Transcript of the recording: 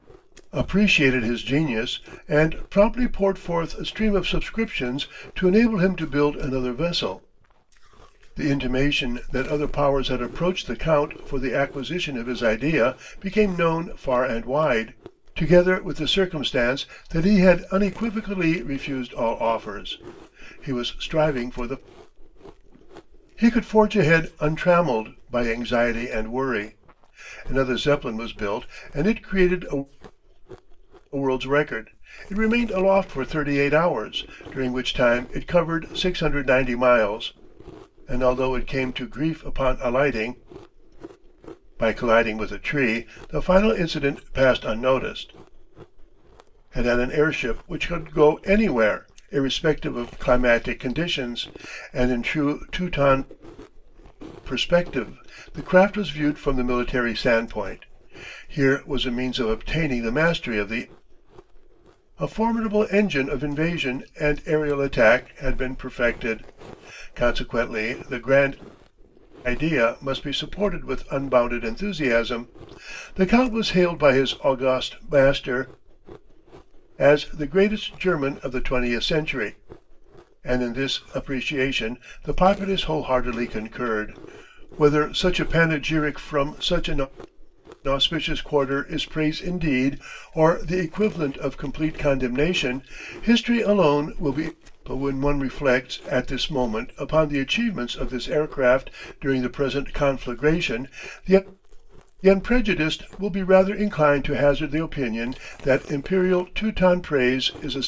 appreciated his genius, and promptly poured forth a stream of subscriptions to enable him to build another vessel. The intimation that other powers had approached the Count for the acquisition of his idea became known far and wide, together with the circumstance that he had unequivocally refused all offers. He was striving for He could forge ahead untrammeled by anxiety and worry. Another Zeppelin was built, and it created a world's record. It remained aloft for 38 hours, during which time it covered 690 miles. And although it came to grief upon alighting by colliding with a tree, the final incident passed unnoticed. It had an airship which could go anywhere, irrespective of climatic conditions, and in true Teuton perspective, the craft was viewed from the military standpoint. Here was a means of obtaining the mastery of a formidable engine of invasion and aerial attack had been perfected. Consequently, the grand idea must be supported with unbounded enthusiasm. The Count was hailed by his august master as the greatest German of the 20th century, and in this appreciation the populace wholeheartedly concurred. Whether such a panegyric from such an auspicious quarter is praise indeed, or the equivalent of complete condemnation, history alone will be. But when one reflects at this moment upon the achievements of this aircraft during the present conflagration, the unprejudiced will be rather inclined to hazard the opinion that imperial Teuton praise is a